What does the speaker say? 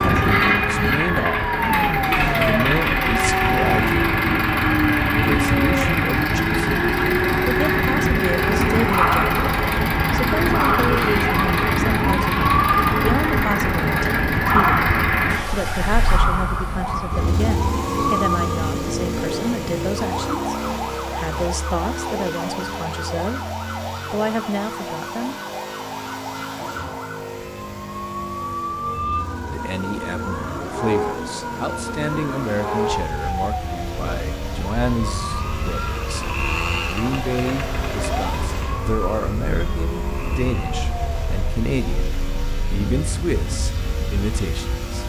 Explain all. The name is gradual. Resolution objects. Could there possibly be a stable objective? Suppose I play these numbers and multiply beyond the possibility, but perhaps I shall never be conscious of them again. And am I not the same person that did those actions? Had those thoughts that I once was conscious of, though I have now forgot them? The Any Abnormal Flavors Outstanding American Cheddar, marketed by Joanne's Brothers, Green Bay, Wisconsin. There are American, Danish, and Canadian, even Swiss imitations.